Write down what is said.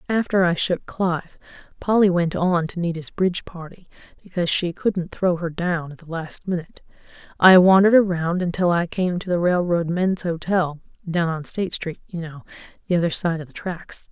After I shook Clive, Polly went on to Nita's bridge party, because she couldn't throw her down at the last minute. I wandered around until I came to the Railroad Men's Hotel, down on State Street, the other side of the tracks.